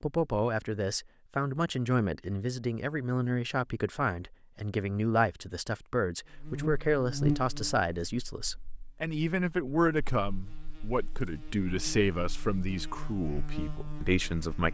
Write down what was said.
Popopo, after this, found much enjoyment in visiting every millinery shop he could find and giving new life to the stuffed birds which were carelessly tossed aside as useless. And even if it were to come, what could it do to save us from these cruel people? Patience of my